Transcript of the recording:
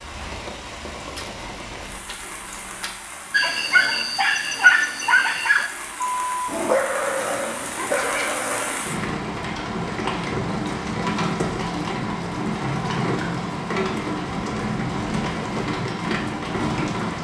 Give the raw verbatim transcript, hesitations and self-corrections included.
(no speech)